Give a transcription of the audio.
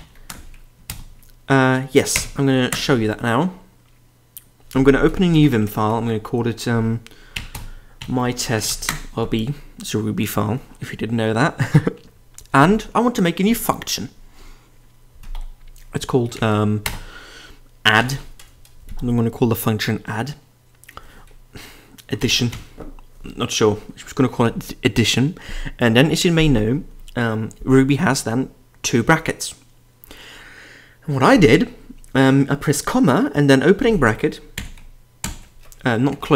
Yes, I'm going to show you that now. I'm going to open a new Vim file. I'm going to call it my test RB. It's a Ruby file, if you didn't know that. And I want to make a new function. It's called add. I'm going to call the function add addition. Not sure. I'm just going to call it addition. And then, as you may know, Ruby has then 2 brackets. And what I did, I pressed comma and then opening bracket, not close.